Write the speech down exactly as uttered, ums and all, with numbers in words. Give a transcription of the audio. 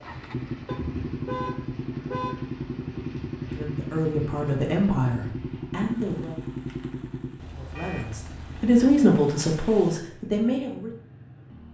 During the earlier part of the empire and the red with letters, it is reasonable to suppose that they may have written